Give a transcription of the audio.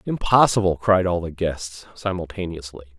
"Impossible!" cried all the guests simultaneously.